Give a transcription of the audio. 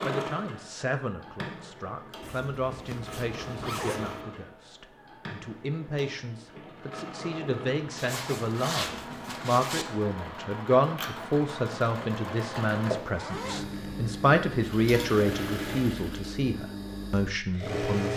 By the time 7 o'clock struck, Clement Austin's patience had given up the ghost, and to impatience had succeeded a vague sense of alarm. Margaret Wilmot had gone to force herself into this man's presence, in spite of his reiterated refusal to see her. Motion upon the